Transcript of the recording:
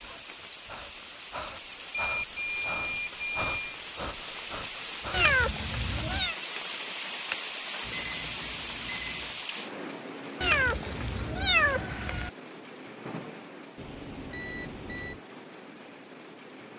(no speech)